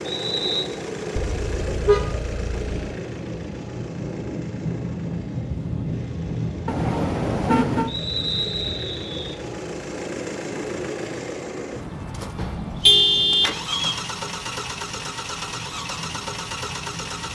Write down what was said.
(no speech)